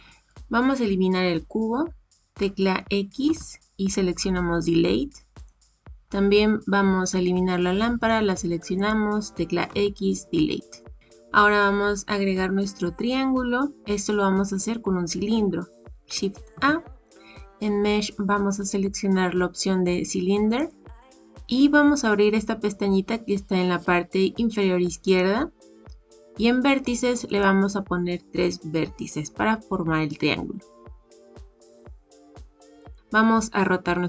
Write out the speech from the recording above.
Vamos a eliminar el cubo, tecla X y seleccionamos Delete. También vamos a eliminar la lámpara, la seleccionamos, tecla X, Delete. Ahora vamos a agregar nuestro triángulo. Esto lo vamos a hacer con un cilindro. Shift A. En Mesh vamos a seleccionar la opción de Cylinder. Y vamos a abrir esta pestañita que está en la parte inferior izquierda. Y en vértices le vamos a poner 3 vértices para formar el triángulo. Vamos a rotar